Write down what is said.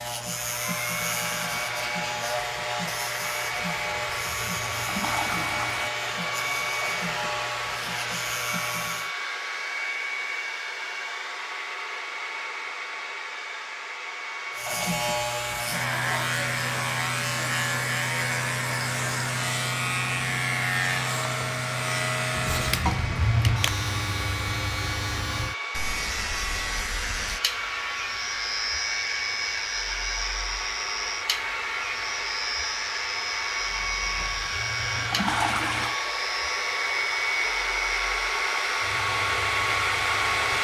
(no speech)